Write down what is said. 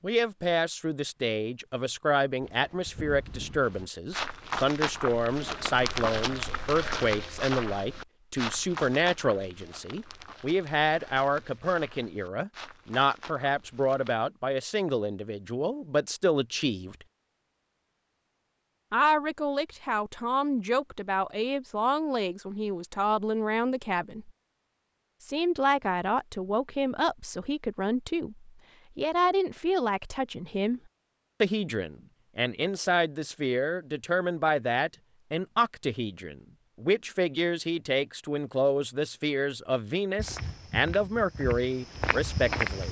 We have passed through the stage of ascribing atmospheric disturbances, thunderstorms, cyclones, earthquakes, and the like, to supernatural agency. We have had our Copernican era, not perhaps brought about by a single individual, but still achieved. I recollect how Tom joked about Abe's long legs when he was toddling round the cabin. Seemed like I'd ought to woke him up so he could run too. Yet I didn't feel like touching him. The hedron, and inside the sphere, determined by that, an octahedron, which figures he takes to enclose the spheres of Venus and of Mercury, respectively.